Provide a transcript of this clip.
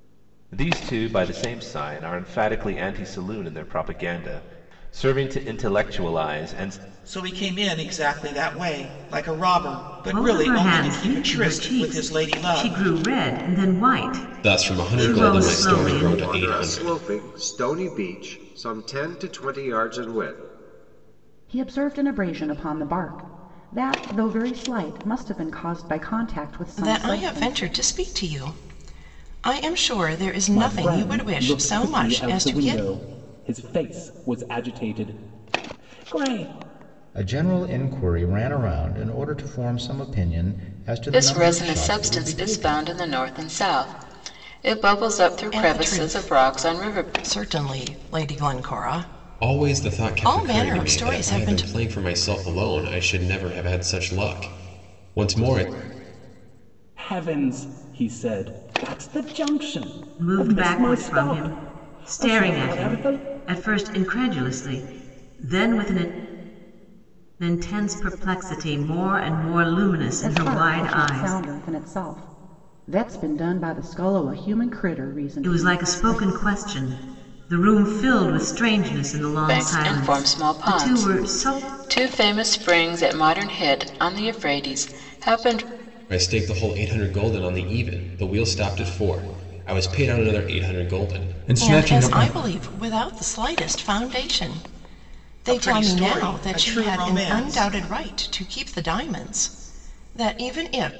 These two, by the same sign, are emphatically anti-saloon in their propaganda, serving to intellectualize and... So he came in exactly that way, like a robber, but really only to keep a tryst with his lady love. She grew red and then white. Thus, from 100 gold in my story grown to 800. On a sloping, stony beach, some 10 to 20 yards in width. He observed an abrasion upon the bark. That, though very slight, must have been caused by contact with some substance. That I have ventured to speak to you. I am sure there is nothing you would wish so much as to get... His face was agitated. Gray! A general inquiry ran around in order to form some opinion as to the This resinous substance is found in the north and south. It bubbles up through crevices of rocks on river... Certainly, Lady Glencora. Always the thought kept occurring to me that if I had been playing for myself alone, I should never have had such luck. Once more Heavens, he said. That's the junction. Moved backwards from him, staring at him, at first incredulously, then with an intense perplexity more and more luminous in her wide eyes. Sounder than itself. That's been done by the skull of a human critter, reasoned. It was like a spoken question. The room filled with strangeness in the long silence. And formed small ponds. The two were so... 2 famous springs at Modern Head on the Euphrates happened... I staked the whole 800 gulden on the even. The wheel stopped at 4. I was paid out another 800 gulden. And as I believe, without the slightest foundation. They tell me now that she had an undoubted right to keep the diamonds. That even if...